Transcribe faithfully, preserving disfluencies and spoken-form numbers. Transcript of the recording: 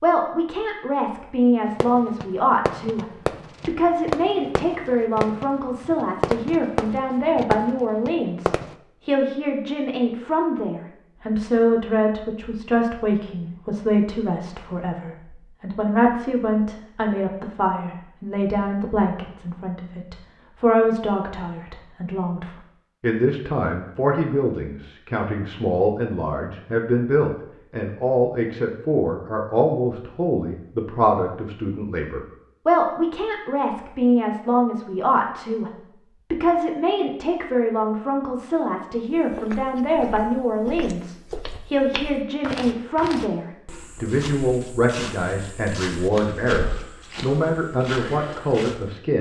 Well, we can't risk being as long as we ought to, because it mayn't take very long for Uncle Silas to hear from down there by New Orleans. He'll hear Jim ain't from there. And so dread, which was just waking, was laid to rest forever. And when Ratsey went, I made up the fire, and lay down in the blankets in front of it, for I was dog-tired, and longed for. In this time forty buildings, counting small and large, have been built, and all except four are almost wholly the product of student labor. Well, we can't risk being as long as we ought to, because it mayn't take very long for Uncle Silas to hear from down there by New Orleans. He'll hear Jim ain't from there. To visual, recognize, and reward merit, no matter under what color of skin